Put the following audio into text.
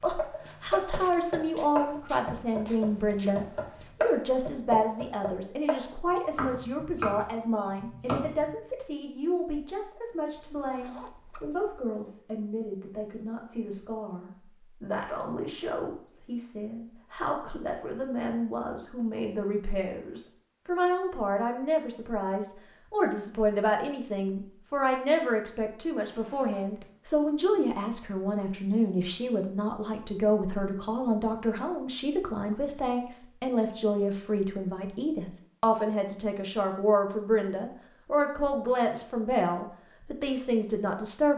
"Oh, how tiresome you are!" cried the sanguine Brenda. "You are just as bad as the others, and it is quite as much your bazaar as mine, and if it doesn't succeed you will be just as much to blame." When both girls admitted that they could not see the scar, "That only shows," he said, "how clever the man was who made the repairs." For my own part, I am never surprised or disappointed about anything, for I never expect too much beforehand. So when Julia asked her one afternoon if she would not like to go with her to call on Dr. Holmes, she declined with thanks, and left Julia free to invite Edith. Often had to take a sharp word from Brenda, or a cold glance from Belle, but these things did not disturb